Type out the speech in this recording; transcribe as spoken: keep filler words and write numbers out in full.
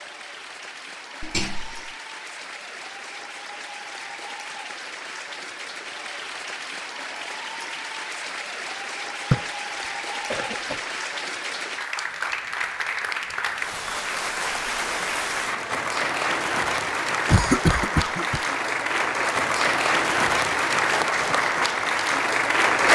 (no speech)